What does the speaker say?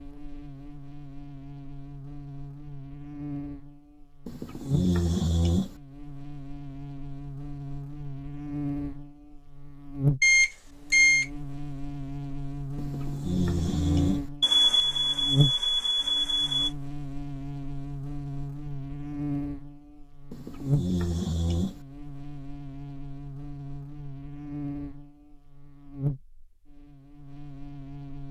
(no speech)